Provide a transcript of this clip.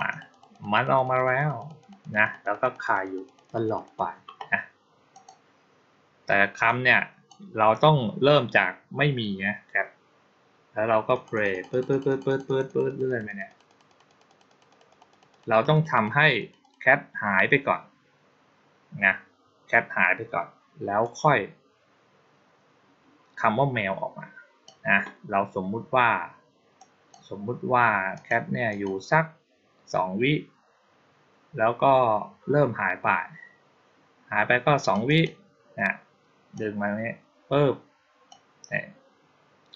มันออกมาแล้วนะแล้วก็คาอยู่ตลอดไปนะแต่คำเนี่ยเราต้องเริ่มจากไม่มีนะครับแล้วเราก็เพลย์ปื๊ดเรื่อยๆไปเนี่ยเราต้องทำให้แคทหายไปก่อนนะแคทหายไปก่อนแล้วค่อยคำว่าแมวออกมานะเราสมมุติว่าแคทเนี่ยอยู่สัก2 วิแล้วก็เริ่มหายไปก็2 วินะดึงมาเนี่ยปึ๊บ